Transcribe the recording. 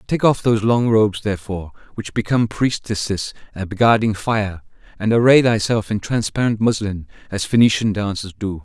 Take off those long robes, therefore, which become priestesses guarding fire, and array thyself in transparent muslin, as Phoenician dancers do.